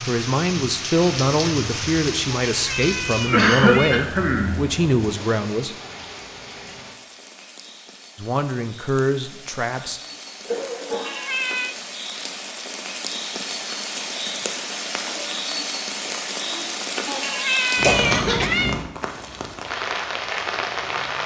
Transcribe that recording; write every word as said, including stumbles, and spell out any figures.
for his mind was filled not only with the fear that she might escape from him and run away, which he knew was groundless. His wandering curs, traps,